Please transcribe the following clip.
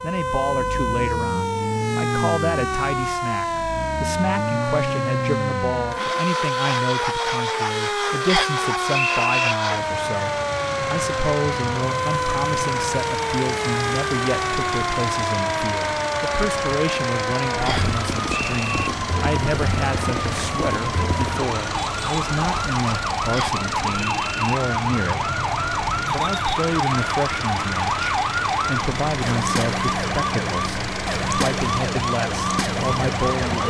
then a ball or two later on. I call that a tidy smack. The smack in question had driven the ball, for anything I know to the contrary, a distance of some 5 miles or so. I suppose a more unpromising set of fieldsmen never yet took their places in the field. The perspiration was running off from us in streams. I had never had such a sweater before. I was not in the varsity team, nor near it, but I played in the freshman's match and provided myself with spectacles. Life had been less, all my bowling